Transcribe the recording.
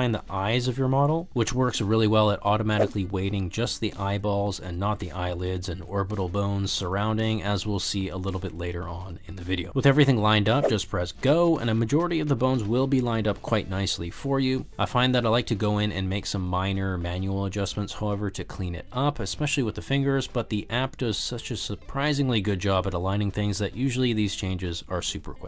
the eyes of your model, which works really well at automatically weighting just the eyeballs and not the eyelids and orbital bones surrounding, as we'll see a little bit later on in the video. With everything lined up, just press go, and a majority of the bones will be lined up quite nicely for you. I find that I like to go in and make some minor manual adjustments, however, to clean it up, especially with the fingers, but the app does such a surprisingly good job at aligning things that usually these changes are super quick.